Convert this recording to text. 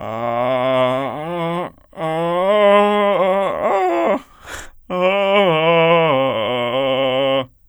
(no speech)